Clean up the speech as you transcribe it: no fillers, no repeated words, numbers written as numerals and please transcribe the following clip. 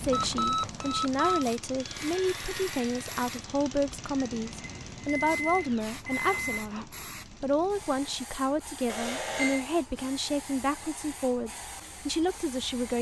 said she, and she now related many pretty things out of Holberg's comedies, and about Waldemar and Absalom. But all at once she cowered together, and her head began shaking backwards and forwards, and she looked as if she were going